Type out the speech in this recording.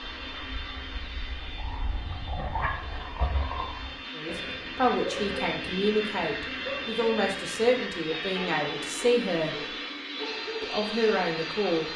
by which he can communicate with almost a certainty of being able to see her of her own accord.